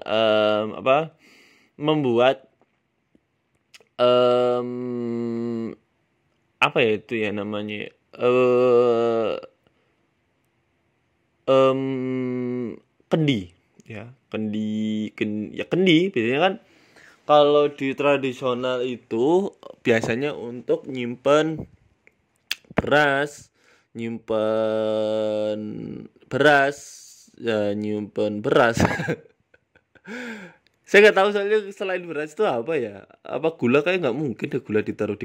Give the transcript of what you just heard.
membuat apa ya itu ya namanya kendi ya, kendi biasanya kan kalau di tradisional itu biasanya untuk nyimpen beras, nyimpen beras. Saya nggak tahu soalnya selain beras itu apa ya, apa gula, kayak nggak mungkin ada gula ditaruh di